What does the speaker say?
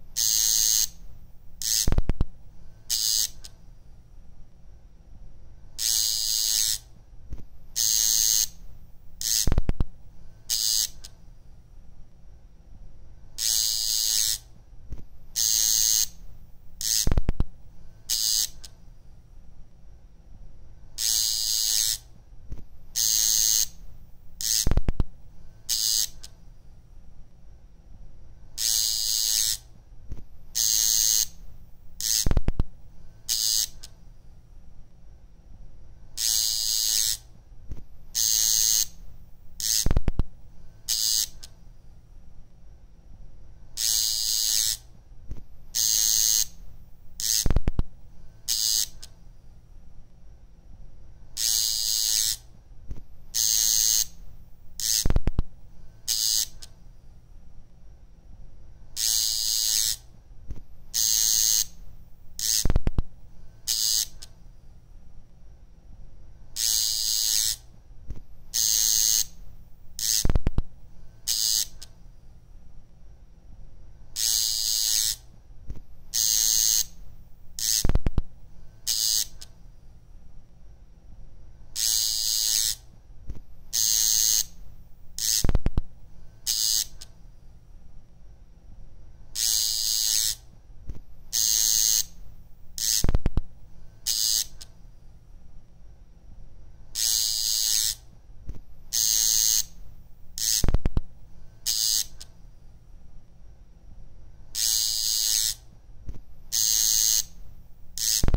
(no speech)